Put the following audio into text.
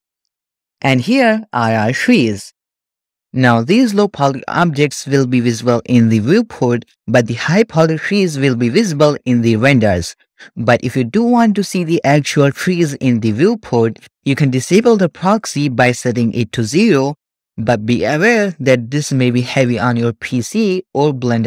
And here are our trees. Now these low poly objects will be visible in the viewport, but the high poly trees will be visible in the renders. But if you do want to see the actual trees in the viewport, you can disable the proxy by setting it to 0, but be aware that this may be heavy on your PC or Blender